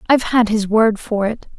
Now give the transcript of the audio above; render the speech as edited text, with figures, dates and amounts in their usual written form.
I've had his word for it.